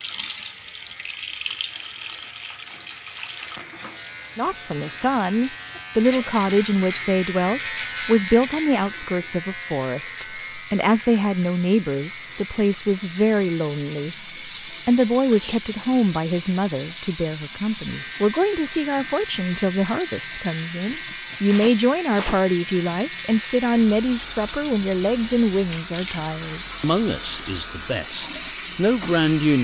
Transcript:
Not from the sun. The little cottage in which they dwelt was built on the outskirts of a forest, and as they had no neighbors, the place was very lonely, and the boy was kept at home by his mother to bear her company. "We're going to seek our fortune till the harvest comes in. You may join our party if you like, and sit on Neddy's crupper when your legs and wings are tired." "Among us is the best. No grand union